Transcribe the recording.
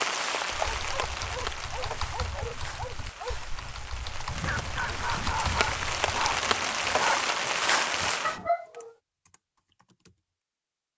(no speech)